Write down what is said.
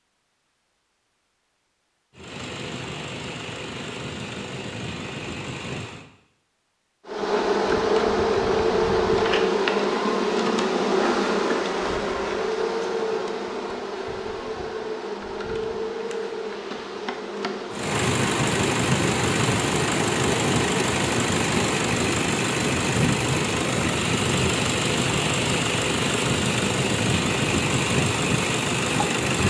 (no speech)